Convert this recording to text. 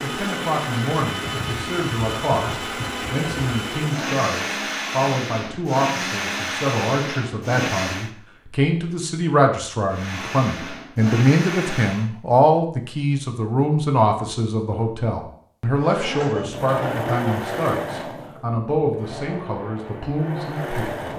At 10 o'clock in the morning, it was served to Lacoste, ensign in the King's Guards, followed by 2 officers and several archers of that body, came to the city registrar named Clement, and demanded of him all the keys of the rooms and offices of the hotel. Her left shoulder sparkled with diamond studs, on a bow of the same color as the plumes in the cape.